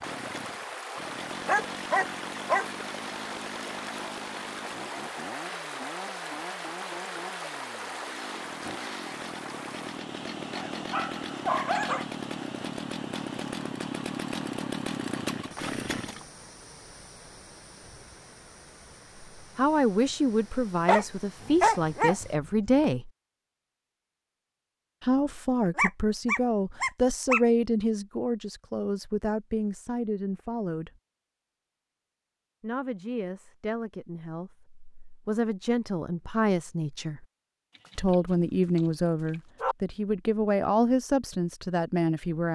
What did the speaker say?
How I wish you would provide us with a feast like this every day. How far could Percy go, thus arrayed in his gorgeous clothes, without being sighted and followed? Navigius, delicate in health, was of a gentle and pious nature. Told when the evening was over that he would give away all his substance to that man if he were